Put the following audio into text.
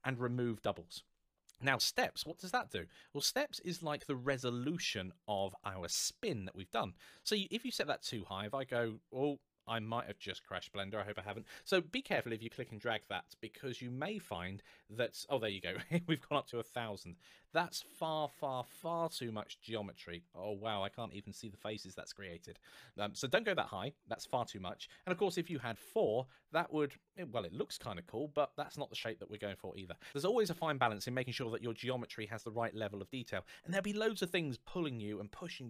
and remove doubles. Now steps, what does that do? Well, steps is like the resolution of our spin that we've done. So if you set that too high, if I go, oh, I might have just crashed Blender, I hope I haven't. So be careful if you click and drag that, because you may find that, oh, there you go, we've gone up to 1,000. That's far, far, far too much geometry. Oh, wow, I can't even see the faces that's created. So don't go that high, that's far too much. And of course, if you had 4, that would, well, it looks kind of cool, but that's not the shape that we're going for either. There's always a fine balance in making sure that your geometry has the right level of detail. And there'll be loads of things pulling you and pushing